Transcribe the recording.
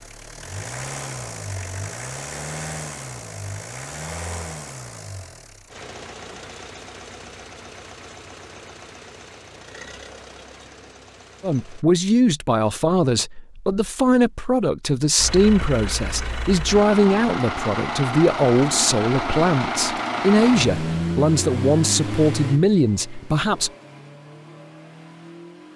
Was used by our fathers, but the finer product of the steam process is driving out the product of the old solar plants. In Asia, lands that once supported millions, perhaps